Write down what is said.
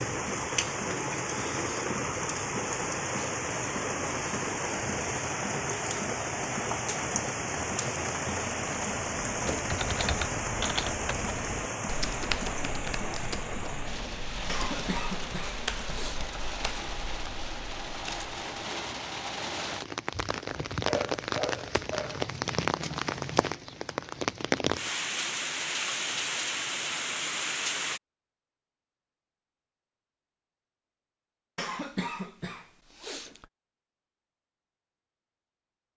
(no speech)